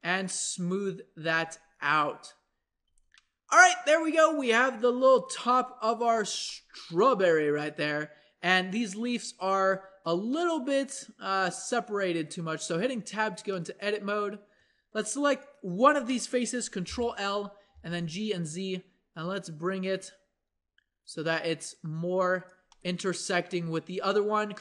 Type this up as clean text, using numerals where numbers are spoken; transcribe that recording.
and smooth that out. All right, there we go. We have the little top of our strawberry right there. And these leaves are a little bit separated too much. So hitting tab to go into edit mode. Let's select one of these faces, Control L, and then G and Z. And let's bring it so that it's more intersecting with the other one.